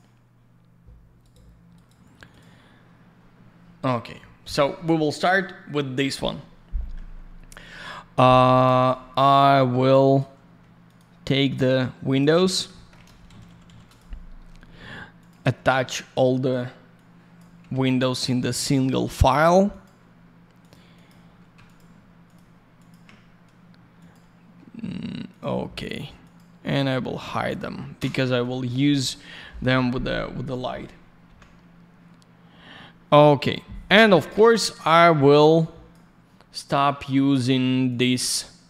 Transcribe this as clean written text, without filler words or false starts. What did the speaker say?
Okay, so we will start with this one. I will take the windows, attach all the windows in the single file. Okay, and I will hide them because I will use them with the light. Okay, and of course I will stop using this